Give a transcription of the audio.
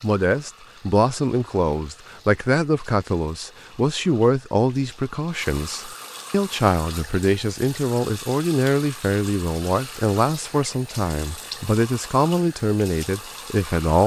Modest, blossom enclosed, like that of Catullus, was she worth all these precautions? A male child, the predaceous interval is ordinarily fairly well marked and lasts for some time, but it is commonly terminated, if at all,